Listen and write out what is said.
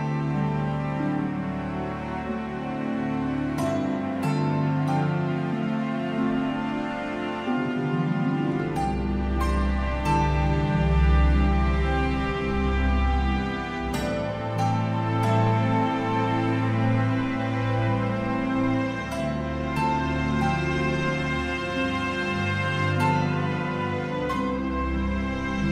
(no speech)